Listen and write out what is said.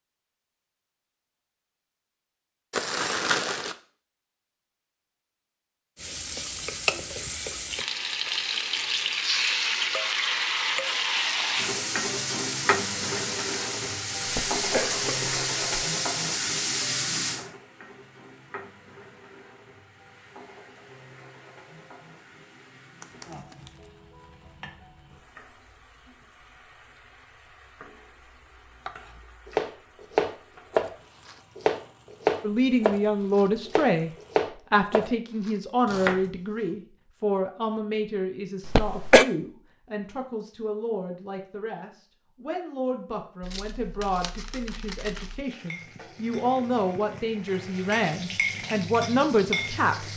For leading the young lord astray, after taking his honorary degree, for Alma Mater is a snob too, and truckles to a lord like the rest. When Lord Buckram went abroad to finish his education, you all know what dangers he ran, and what numbers of caps